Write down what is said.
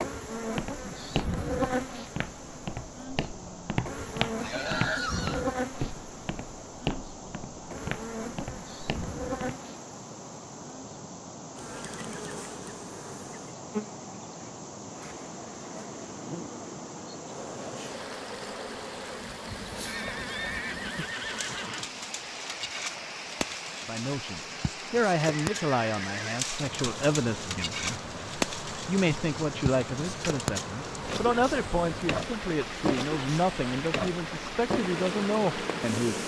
By notion. Here I have Nikolai on my hands, sexual evidence against him. You may think what you like of his predecessor, but on other points he is simply at sea, knows nothing, and doesn't even suspect that he doesn't know. And who is